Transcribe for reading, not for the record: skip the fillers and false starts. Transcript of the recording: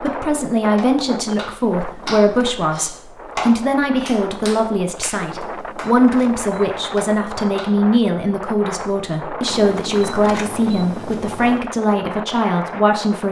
But presently I ventured to look forth where a bush was, and then I beheld the loveliest sight, one glimpse of which was enough to make me kneel in the coldest water. It showed that she was glad to see him, with the frank delight of a child watching for